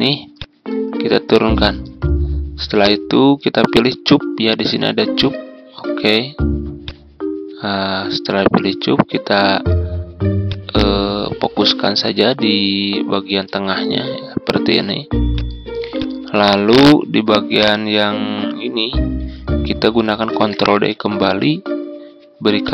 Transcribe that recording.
nih, kita turunkan. Setelah itu kita pilih cup ya, di sini ada cup. Oke. Setelah pilih cup, kita fokuskan saja di bagian tengahnya ya, seperti ini. Lalu di bagian yang ini kita gunakan Ctrl D kembali, berikan